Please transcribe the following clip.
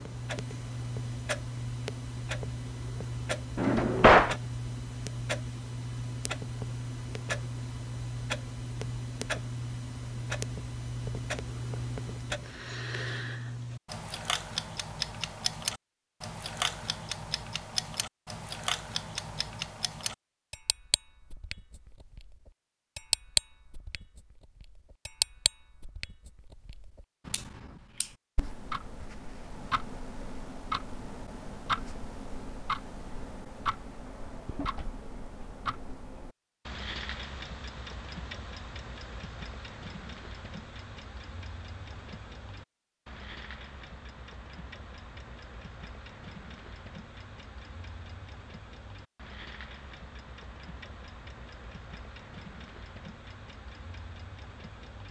(no speech)